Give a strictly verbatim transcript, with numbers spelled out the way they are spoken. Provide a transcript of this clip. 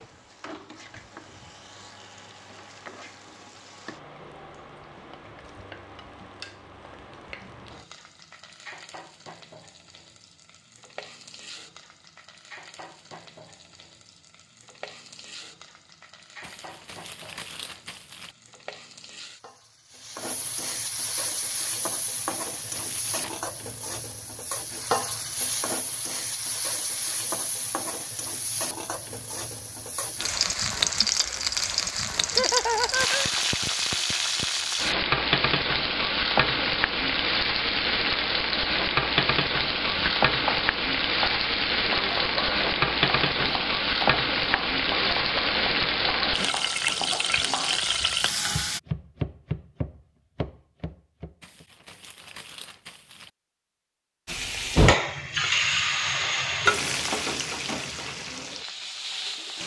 (no speech)